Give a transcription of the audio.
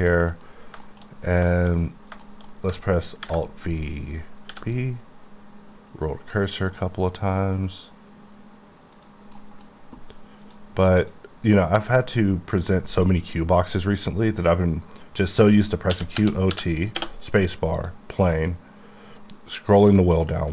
here, and let's press Alt V B, roll the cursor a couple of times. But you know, I've had to present so many Q boxes recently that I've been just so used to pressing QOT, spacebar, plane, scrolling the wheel down